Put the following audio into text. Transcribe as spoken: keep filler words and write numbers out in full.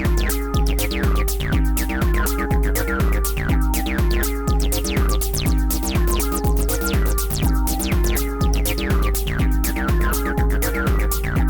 (no speech)